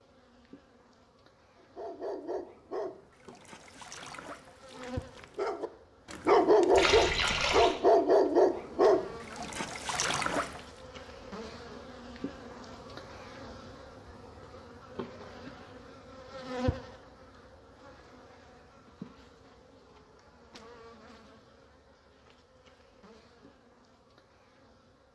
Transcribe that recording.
(no speech)